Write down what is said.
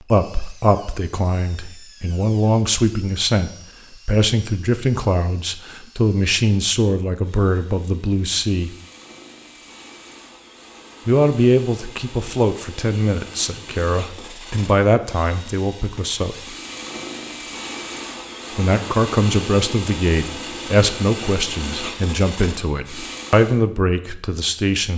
Up they climbed, in one long sweeping ascent, passing through drifting clouds, till the machine soared like a bird above the blue sea. "We ought to be able to keep afloat for 10 minutes," said Kara, "and by that time they will pick us up. When that car comes abreast of the gate, ask no questions and jump into it. Drive in the brake to the station